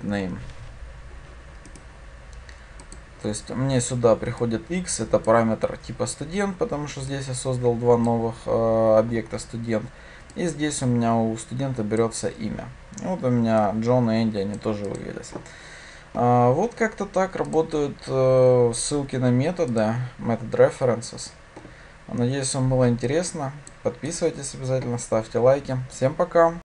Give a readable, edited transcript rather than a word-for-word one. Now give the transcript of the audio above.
name. То есть мне сюда приходит x, это параметр типа студент, потому что здесь я создал два новых объекта студент. И здесь у меня у студента берется имя. Вот у меня Джон и Энди, они тоже вывелись. Вот как-то так работают ссылки на методы, метод references. Надеюсь, вам было интересно. Подписывайтесь обязательно, ставьте лайки. Всем пока!